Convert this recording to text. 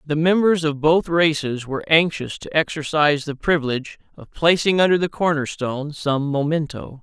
The members of both races were anxious to exercise the privilege of placing under the cornerstone some memento.